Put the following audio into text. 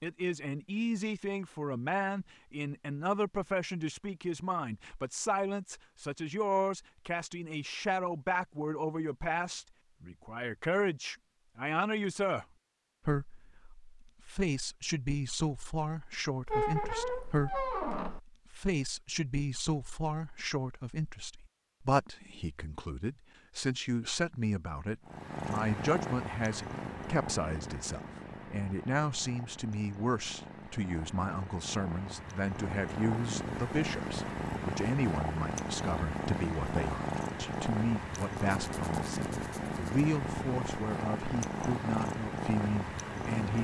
It is an easy thing for a man in another profession to speak his mind, but silence, such as yours, casting a shadow backward over your past, require courage. I honor you, sir. Her face should be so far short of interesting. Her face should be so far short of interesting. But, he concluded, since you set me about it, my judgment has capsized itself, and it now seems to me worse to use my uncle's sermons than to have used the bishop's, which anyone might discover to be what they are, to meet what Bascom said, the real force whereof he could not help feeling, and he